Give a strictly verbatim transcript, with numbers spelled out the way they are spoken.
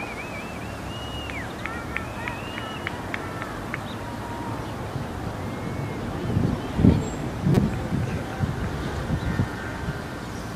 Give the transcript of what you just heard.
(no speech)